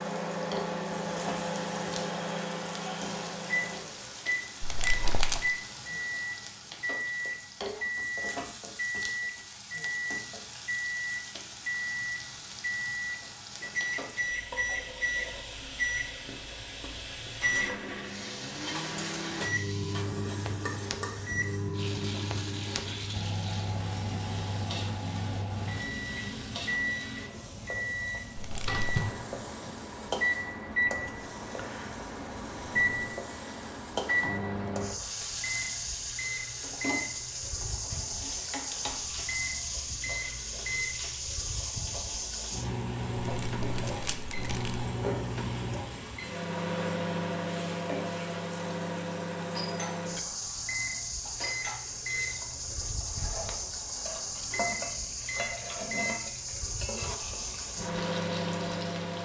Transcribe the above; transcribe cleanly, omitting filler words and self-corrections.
(no speech)